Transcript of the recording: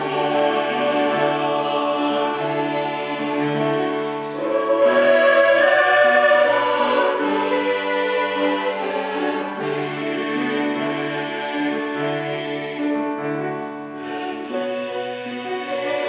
(no speech)